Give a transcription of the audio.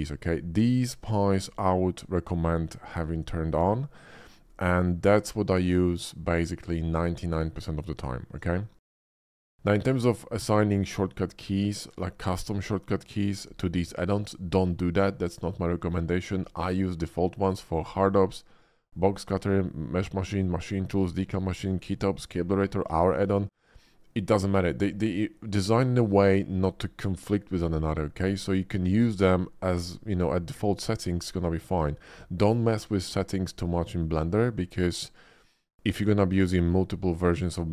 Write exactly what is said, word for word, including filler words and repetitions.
Okay, these pies I would recommend having turned on, and that's what I use basically ninety-nine percent of the time. Okay, now in terms of assigning shortcut keys, like custom shortcut keys to these add-ons, don't do that. That's not my recommendation. I use default ones for Hardops, Box Cutter, Mesh Machine, Machine Tools, Decal Machine, Keytops, Cablerator, our add-on. It doesn't matter. They, they design in a way not to conflict with one another, okay? So you can use them as, you know, at default settings, it's gonna be fine. Don't mess with settings too much in Blender, because if you're gonna be using multiple versions of